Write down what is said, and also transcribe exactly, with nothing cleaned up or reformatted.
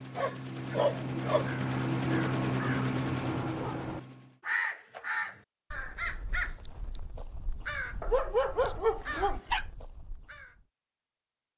(no speech)